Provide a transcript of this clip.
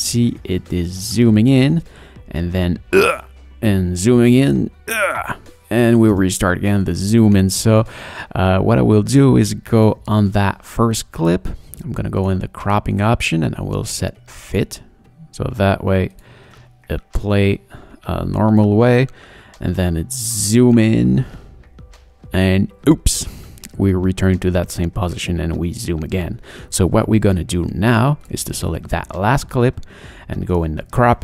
see it is zooming in, and then and zooming in, and we'll restart again the zoom in. So what I will do is go on that first clip. I'm gonna go in the cropping option, and I will set fit, so that way it play a normal way, and then it's zoom in, and oops, we return to that same position and we zoom again. So what we're gonna do now is to select that last clip and go in the crop